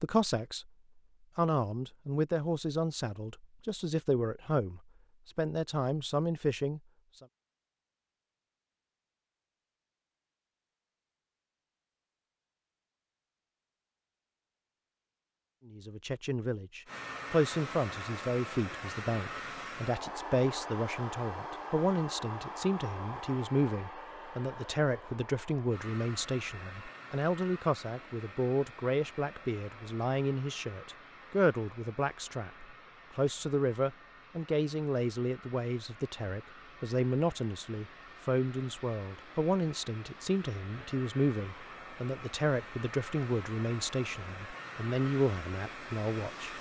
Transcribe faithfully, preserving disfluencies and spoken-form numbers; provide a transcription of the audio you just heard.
The Cossacks, unarmed and with their horses unsaddled, just as if they were at home, spent their time some in fishing, some of a Chechen village. Close in front at his very feet was the bank, and at its base the rushing torrent. For one instant it seemed to him that he was moving, and that the Terek with the drifting wood remained stationary. An elderly Cossack with a bald, greyish-black beard was lying in his shirt, girdled with a black strap, close to the river, and gazing lazily at the waves of the Terek as they monotonously foamed and swirled. For one instant it seemed to him that he was moving, and that the Terek with the drifting wood remained stationary. And then you will have a nap, and I'll watch.